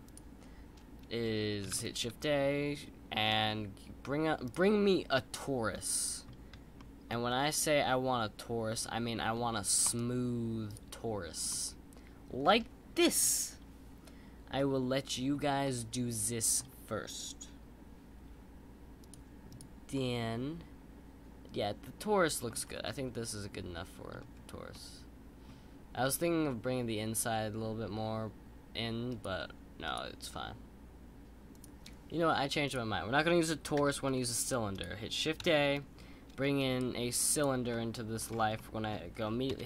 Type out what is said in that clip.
is hit Shift A and bring me a Taurus. And when I say I want a Taurus, I mean I want a smooth Taurus. Like this. I will let you guys do this first. Then, yeah, the Taurus looks good. I think this is good enough for Taurus. I was thinking of bringing the inside a little bit more in, but no, it's fine. You know what? I changed my mind. We're not going to use a Taurus. We're going to use a cylinder. Hit Shift A, bring in a cylinder into this life. We're going to go immediately